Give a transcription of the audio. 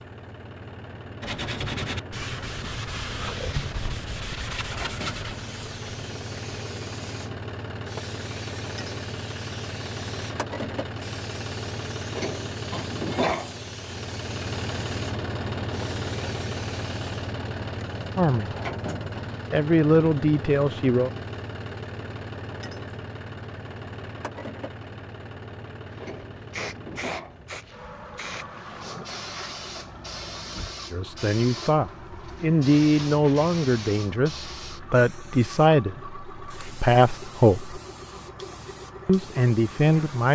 Every little detail she wrote. Worse than you thought. Indeed, no longer dangerous, but decided. Past hope. And defend my